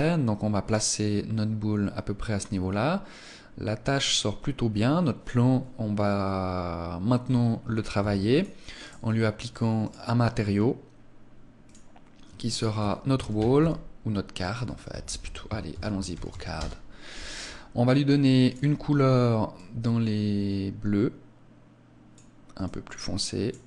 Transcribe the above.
Donc on va placer notre boule à peu près à ce niveau-là. La tâche sort plutôt bien. Notre plan, on va maintenant le travailler en lui appliquant un matériau qui sera notre wall ou notre card en fait. Plutôt, allez, allons-y pour card. On va lui donner une couleur dans les bleus, un peu plus foncé.